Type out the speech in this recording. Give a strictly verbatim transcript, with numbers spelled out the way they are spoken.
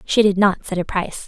She did not set a price.